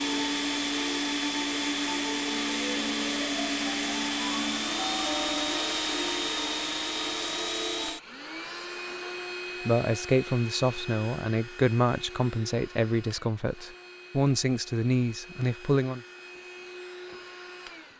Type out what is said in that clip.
But escape from the soft snow and a good march compensate every discomfort. One sinks to the knees, and if pulling on